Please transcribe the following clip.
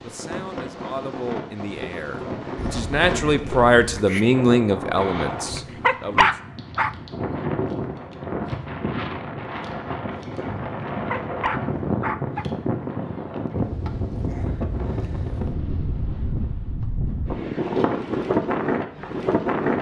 The sound is audible in the air, which is naturally prior to the mingling of elements.